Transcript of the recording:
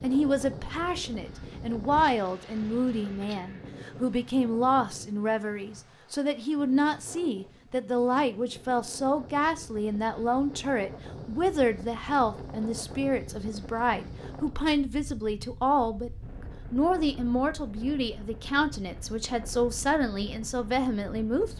and he was a passionate and wild and moody man, who became lost in reveries, so that he would not see that the light which fell so ghastly in that lone turret withered the health and the spirits of his bride, who pined visibly to all but nor the immortal beauty of the countenance which had so suddenly and so vehemently moved